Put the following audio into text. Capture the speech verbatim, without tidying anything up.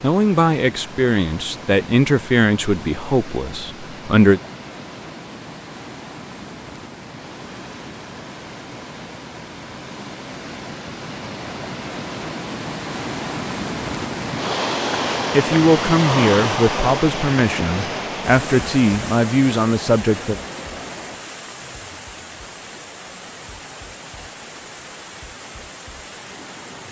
Knowing by experience that interference would be hopeless, under If you will come here, with Papa's permission, after tea, my views on the subject of